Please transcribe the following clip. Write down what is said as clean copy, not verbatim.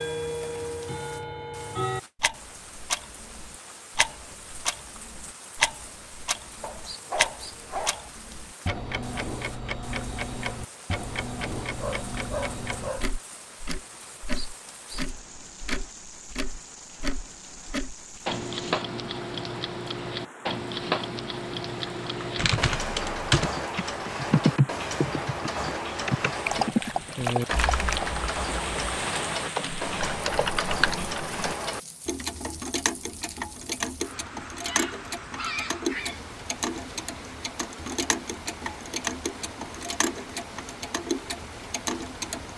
(no speech)